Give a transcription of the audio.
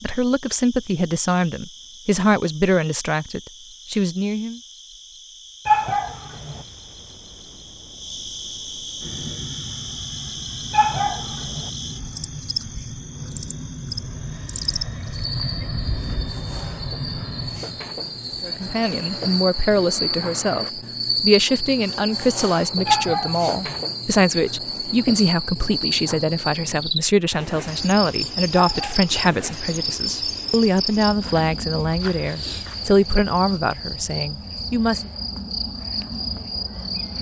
but her look of sympathy had disarmed him. His heart was bitter and distracted. She was near him. Her companion, and more perilously to herself, be a shifting and uncrystallized mixture of them all. Besides which, you can see how completely she's identified herself with Monsieur de Chantelle's nationality and adopted French habits and prejudices. Slowly up and down the flags in the languid air, till he put an arm about her, saying, "You must..."